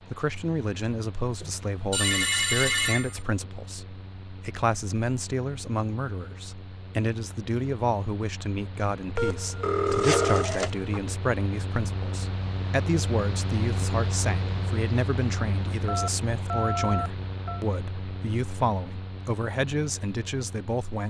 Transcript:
The Christian religion is opposed to slaveholding in its spirit and its principles. It classes men stealers among murderers, and it is the duty of all who wish to meet God in peace to discharge that duty in spreading these principles. At these words, the youth's heart sank, for he had never been trained either as a smith or a joiner. Wood, the youth following. Over hedges and ditches they both went,